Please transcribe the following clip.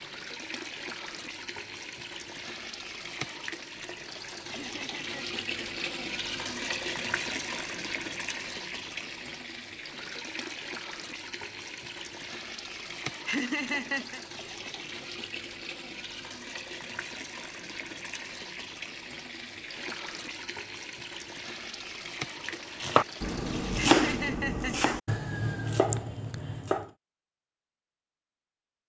(no speech)